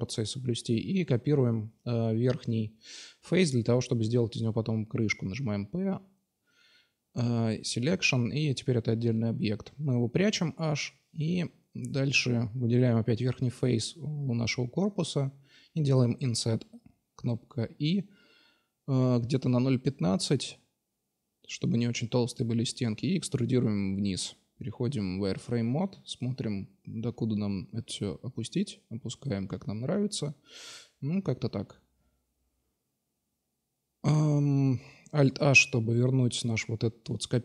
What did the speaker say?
C соблюсти, и копируем верхний фейс для того, чтобы сделать из него потом крышку. Нажимаем P, Selection, и теперь это отдельный объект. Мы его прячем аж, и дальше выделяем опять верхний фейс у нашего корпуса и делаем Inset, кнопка И, где-то на 0.15, чтобы не очень толстые были стенки, и экструдируем вниз. Переходим в Wireframe Mode, смотрим, докуда нам это все опустить, опускаем, как нам нравится. Ну, как-то так. Alt-H, чтобы вернуть наш вот этот вот скопированный